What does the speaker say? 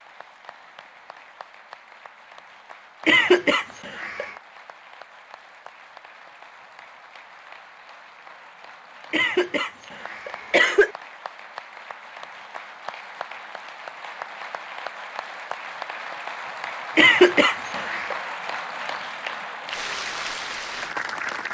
(no speech)